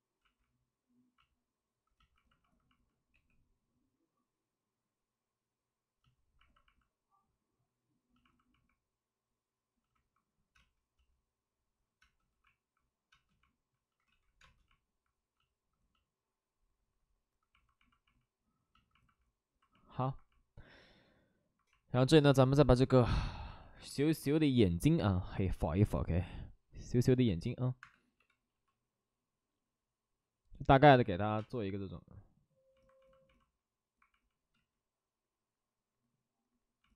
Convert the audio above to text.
好，然后这里呢，咱们再把这个小小的眼睛啊，可以画一画 ，OK， 小小的眼睛啊，大概的给大家做一个这种。